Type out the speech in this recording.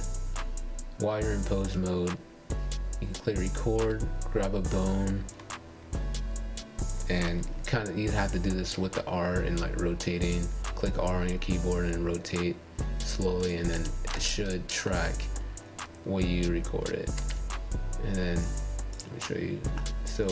while you're in pose mode, you can click record, grab a bone, and kind of, you have to do this with the R and like rotating. Click R on your keyboard and rotate slowly, and then it should track what you recorded. And then let me show you. So